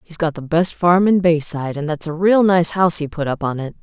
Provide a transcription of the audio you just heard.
He's got the best farm in Bayside, and that's a real nice house he put up on it.